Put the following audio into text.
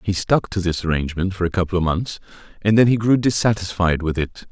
He stuck to this arrangement for a couple of months, and then he grew dissatisfied with it.